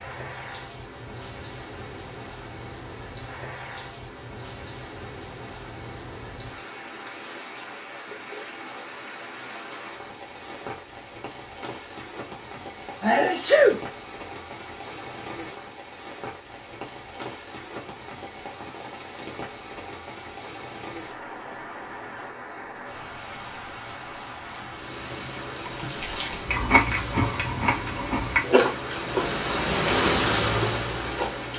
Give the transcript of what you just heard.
Shoot!